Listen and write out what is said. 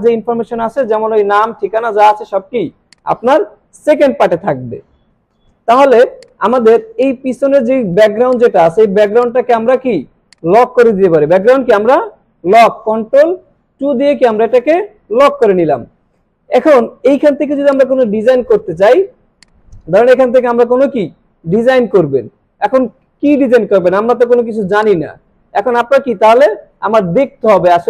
যে ইনফরমেশন আছে যেমন ওই নাম ঠিকানা যা আছে সব কি আপনার সেকেন্ড পার্টে থাকবে। তাহলে আমাদের এই পিছনের যে ব্যাকগ্রাউন্ড যেটা আছে এই ব্যাকগ্রাউন্ডটাকে আমরা কি লক করে দিতে পারি। ব্যাকগ্রাউন্ড কি আমরা লক কন্ট্রোল 2 দিয়ে কি আমরা এটাকে লক করে নিলাম। এখন এইখান থেকে যদি আমরা কোনো ডিজাইন করতে চাই, ধরেন এখান থেকে আমরা কোনো কি ডিজাইন করবেন, এখন কি ডিজাইন করবেন আমরা তো কোনো কিছু জানি না। এখন আপনারা কি তাহলে আমার দেখতে হবে আসলে